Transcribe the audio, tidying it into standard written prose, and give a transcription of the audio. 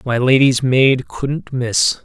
My lady's maid couldn't miss.